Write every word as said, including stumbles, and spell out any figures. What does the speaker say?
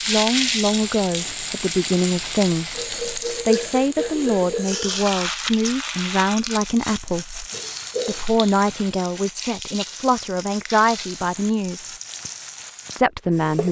Long, long ago, at the beginning of things, they say that the Lord made the world smooth and round like an apple. The poor Nightingale was set in a flutter of anxiety by the news. Except the man who